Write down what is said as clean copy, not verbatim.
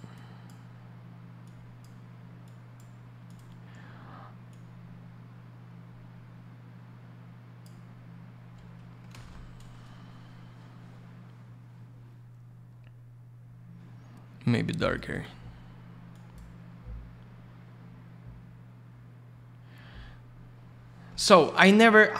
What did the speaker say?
Maybe darker. So I never